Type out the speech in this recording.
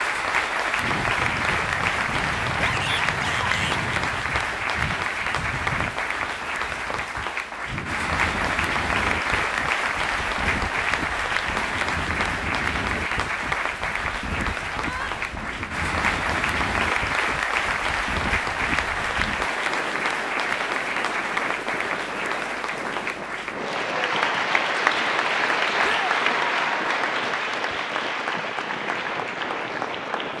(no speech)